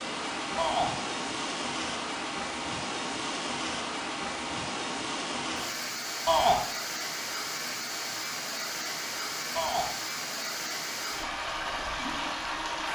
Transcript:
(no speech)